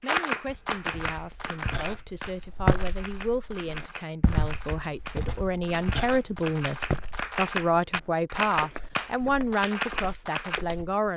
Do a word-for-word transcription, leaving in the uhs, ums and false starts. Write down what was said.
Many a question did he ask himself to certify whether he wilfully entertained malice or hatred or any uncharitableness, not a right-of-way path, and one runs across that of Llangorren.